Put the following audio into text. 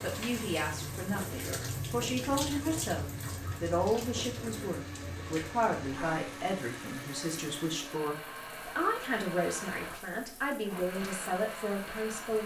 But Beauty asked for nothing, for she thought in herself that all the ship was worth would hardly buy everything her sisters wished for. If I had a rosemary plant, I'd be willing to sell it for a price both